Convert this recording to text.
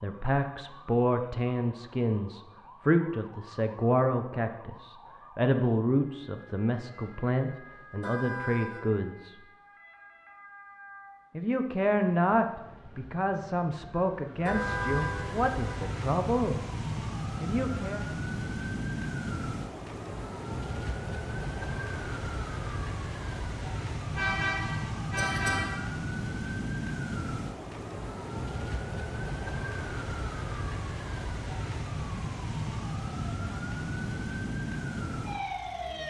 Their packs bore tanned skins, fruit of the saguaro cactus, edible roots of the mescal plant, and other trade goods. If you care not, because some spoke against you, what is the trouble? If you care...